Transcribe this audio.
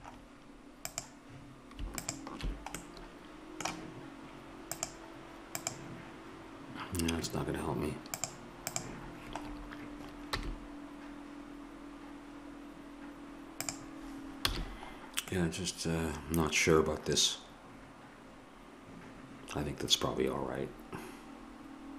Yeah, it's not going to help me. Yeah, just not sure about this. I think that's probably all right.